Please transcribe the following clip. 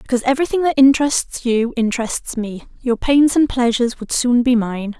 because everything that interests you interests me. Your pains and pleasures would soon be mine.